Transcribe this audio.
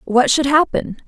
What should happen?